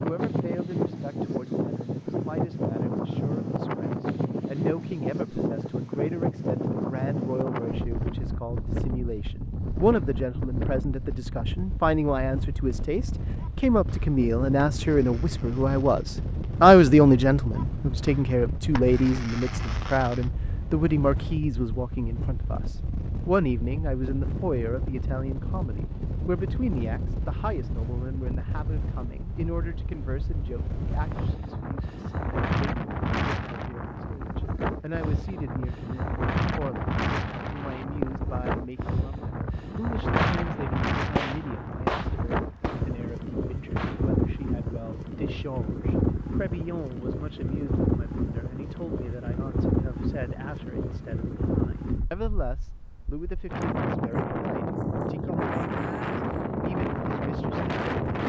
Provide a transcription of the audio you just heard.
Whoever failed in respect towards them, who might his manner assure of disgrace? And no king ever possessed to a greater extent the grand royal virtue which is called dissimulation. One of the gentlemen present at the discussion, finding my answer to his taste, came up to Camille and asked her in a whisper who I was. I was the only gentleman, who was taking care of 2 ladies in the midst of the crowd, and the witty marquise was walking in front of us. One evening I was in the foyer of the Italian Comedy, where between the acts the highest noblemen were in the habit of coming, in order to converse and joke with the actresses who used to sit very lately on the difficulty of the stage, and I was seated near Camille, poor little creature, whom I amused by making love to her. Foolishly translating into her own idiom, I asked her, with an air of conviction, whether she had, well, déchange. Crébillon was much amused with my blunder, and he told me that I ought to have said after instead of behind. Nevertheless, Louis XV was very polite, even with his mistresses.